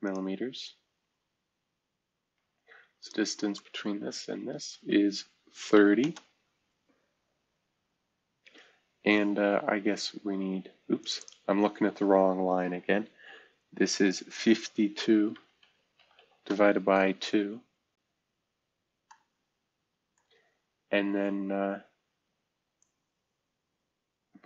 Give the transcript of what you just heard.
millimeters. So the distance between this and this is 30. And I guess we need, oops, I'm looking at the wrong line again. This is 52 divided by 2. And then